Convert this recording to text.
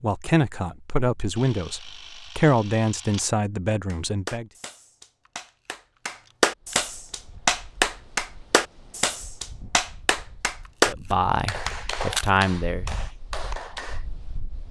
While Kennicott put up his windows, Carol danced inside the bedrooms and begged. Goodbye. There's time there.